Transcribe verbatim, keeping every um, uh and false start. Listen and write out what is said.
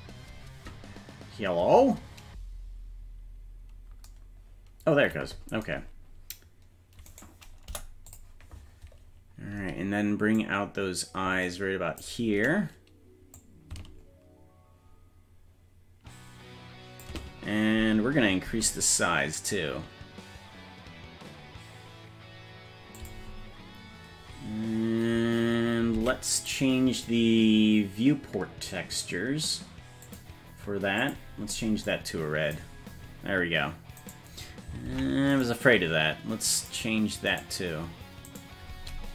Hello? Oh, there it goes. Okay. Alright, and then bring out those eyes right about here. And we're going to increase the size, too. And let's change the viewport textures for that. Let's change that to a red. There we go. I was afraid of that. Let's change that, too.